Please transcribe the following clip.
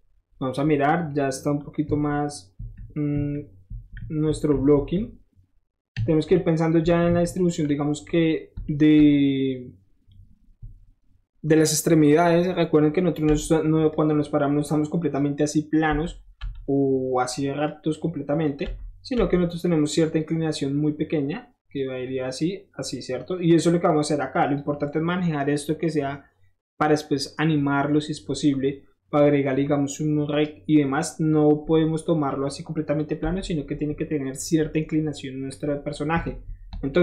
Vamos a mirar, ya está un poquito más nuestro blocking. Tenemos que ir pensando ya en la distribución, digamos que de las extremidades. Recuerden que nosotros cuando nos paramos no estamos completamente así planos o así rectos completamente, sino que nosotros tenemos cierta inclinación muy pequeña que iría así, ¿cierto? Y eso es lo que vamos a hacer acá. Lo importante es manejar esto que sea para después animarlo si es posible, para agregar, digamos, un rec y demás. No podemos tomarlo así completamente plano, sino que tiene que tener cierta inclinación nuestro personaje. Entonces